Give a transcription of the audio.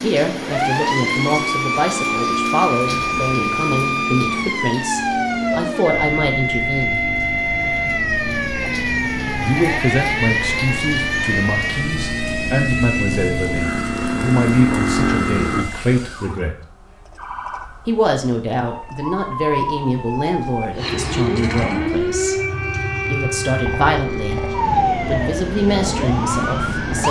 Here, after looking at the marks of the bicycle which followed, going and coming, beneath footprints, I thought I might intervene. You will present my excuses to the Marquise and Mademoiselle Vernet, whom I leave on such a day with great regret. He was, no doubt, the not very amiable landlord of this charming dwelling place. He had started violently, but visibly mastering himself,